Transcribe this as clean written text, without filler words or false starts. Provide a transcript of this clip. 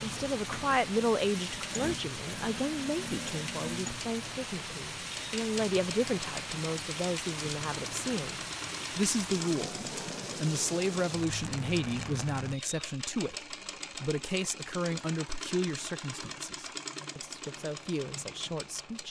Instead of a quiet, middle-aged clergyman, a young lady came forward with frank dignity. A young lady of a different type to most of those he was in the habit of seeing. This is the rule, and the slave revolution in Haiti was not an exception to it, but a case occurring under peculiar circumstances. With so few and such short speeches.